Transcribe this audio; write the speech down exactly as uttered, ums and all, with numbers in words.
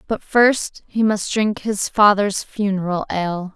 But first he must drink his father's funeral ale.